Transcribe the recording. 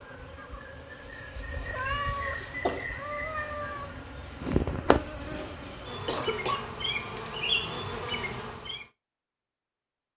(no speech)